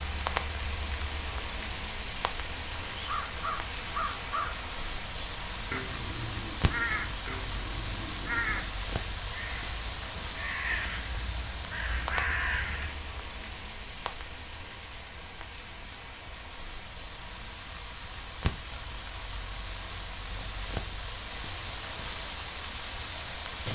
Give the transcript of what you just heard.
(no speech)